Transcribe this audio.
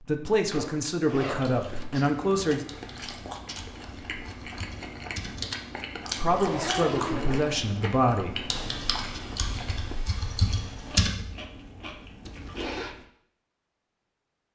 The place was considerably cut up, and on closer probably struggled for possession of the body.